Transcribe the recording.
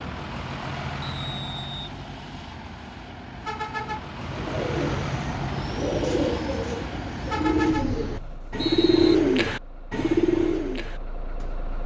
(no speech)